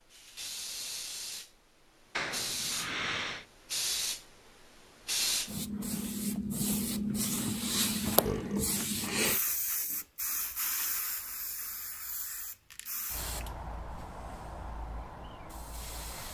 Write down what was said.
(no speech)